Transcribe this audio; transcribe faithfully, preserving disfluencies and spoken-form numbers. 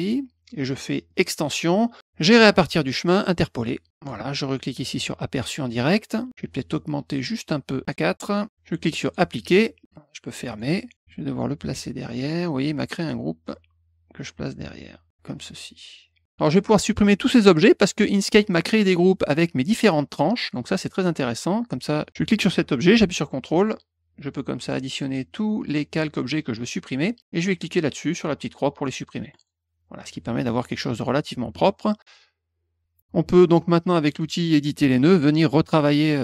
et je fais extension, gérer à partir du chemin, interpoler. Voilà, je reclique ici sur aperçu en direct. Je vais peut-être augmenter juste un peu à quatre. Je clique sur appliquer. Je peux fermer. Je vais devoir le placer derrière. Vous voyez, il m'a créé un groupe que je place derrière, comme ceci. Alors je vais pouvoir supprimer tous ces objets parce que Inkscape m'a créé des groupes avec mes différentes tranches. Donc ça c'est très intéressant. Comme ça, je clique sur cet objet, j'appuie sur contrôle. Je peux comme ça additionner tous les calques objets que je veux supprimer. Et je vais cliquer là-dessus, sur la petite croix, pour les supprimer. Voilà, ce qui permet d'avoir quelque chose de relativement propre. On peut donc maintenant, avec l'outil éditer les nœuds, venir retravailler